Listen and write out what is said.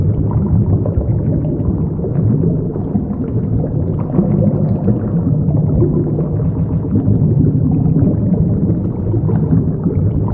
(no speech)